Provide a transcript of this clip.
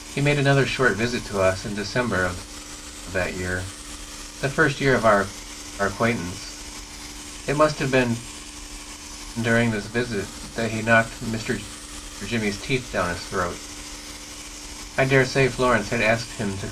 He made another short visit to us in December of that year, the first year of our acquaintance. It must have been during this visit that he knocked Mr. Jimmy's teeth down his throat. I dare say Florence had asked him to